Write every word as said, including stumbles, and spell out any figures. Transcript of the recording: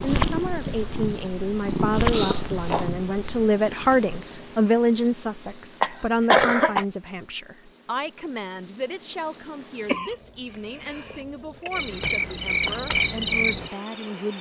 In the summer of eighteen eighty, my father left London and went to live at Harding, a village in Sussex, but on the confines of Hampshire. "I command that it shall come here this evening and sing before me," said the Emperor. Emperor's bad and good